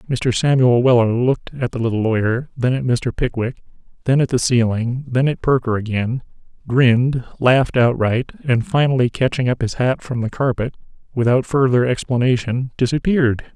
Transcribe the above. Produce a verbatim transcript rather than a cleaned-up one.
Mister Samuel Weller looked at the little lawyer, then at Mister Pickwick, then at the ceiling, then at Perker again, grinned, laughed outright, and finally, catching up his hat from the carpet, without further explanation, disappeared.